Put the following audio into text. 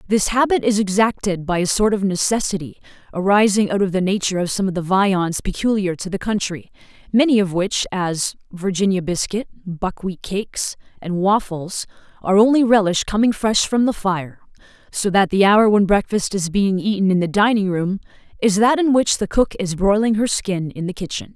This habit is exacted by a sort of necessity, arising out of the nature of some of the viands peculiar to the country, many of which, as Virginia biscuit, buckwheat cakes, and waffles, are only relished coming fresh from the fire, so that the hour when breakfast is being eaten in the dining room is that in which the cook is broiling her skin in the kitchen.